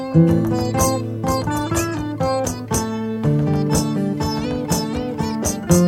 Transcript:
(no speech)